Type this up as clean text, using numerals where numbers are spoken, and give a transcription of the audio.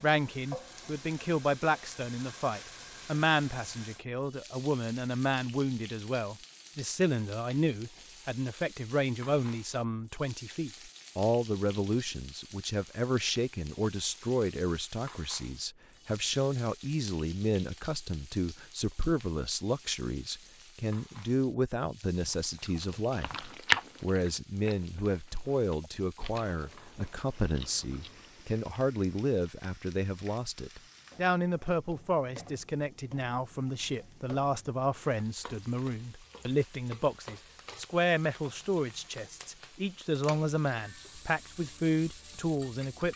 Rankin, who had been killed by Blackstone in the fight. A man passenger killed, a woman and a man wounded as well. This cylinder, I knew, had an effective range of only some 20 feet. All the revolutions which have ever shaken or destroyed aristocracies have shown how easily men accustomed to superfluous luxuries can do without the necessities of life, whereas men who have toiled to acquire a competency can hardly live after they have lost it. Down in the purple forest, disconnected now from the ship, the last of our friends stood marooned, lifting the boxes, square metal storage chests, each as long as a man, packed with food, tools and equipment